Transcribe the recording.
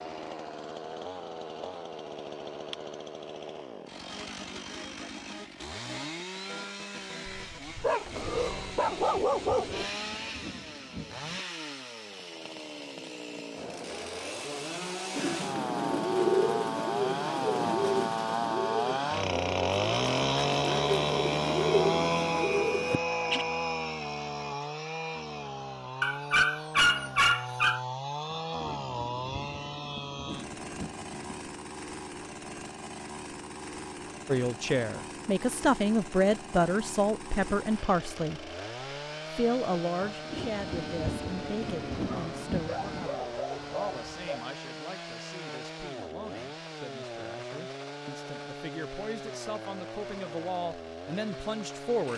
Chair. Make a stuffing of bread, butter, salt, pepper, and parsley. Fill a large shad with this and bake it on the stove. All the same, I should like to see this pea bologna, said Mr. Asher. Instantly, the figure poised itself on the coping of the wall and then plunged forward